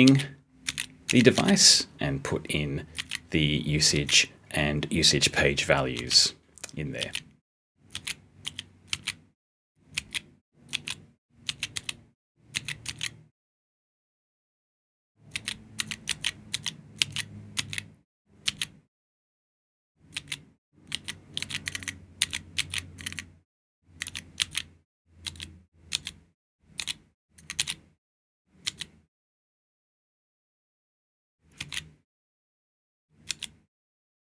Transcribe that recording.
the device and put in the usage and usage page values in there.